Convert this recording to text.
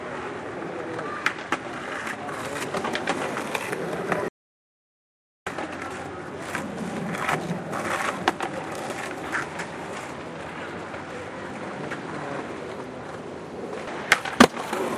(no speech)